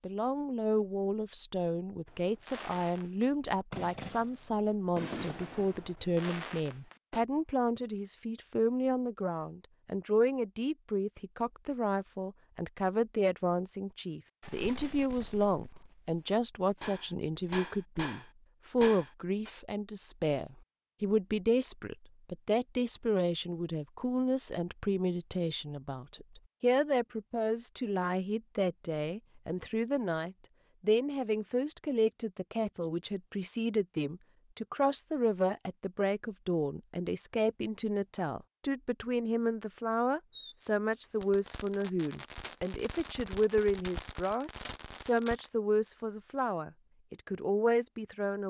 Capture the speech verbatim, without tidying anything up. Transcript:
The long, low wall of stone, with gates of iron, loomed up like some sullen monster before the determined men. Hadden planted his feet firmly on the ground, and drawing a deep breath, he cocked the rifle and covered the advancing chief. The interview was long, and just what such an interview could be, full of grief and despair. He would be desperate, but that desperation would have coolness and premeditation about it. Here they proposed to lie hid that day and through the night, then, having first collected the cattle which had preceded them, to cross the river at the break of dawn and escape into Natal. Stood between him and the flower, so much the worse for Nahoon, and if it should wither in his grasp, so much the worse for the flower. It could always be thrown away.